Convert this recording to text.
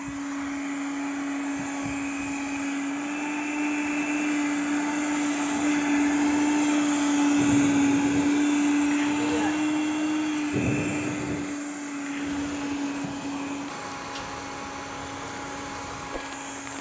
Iya,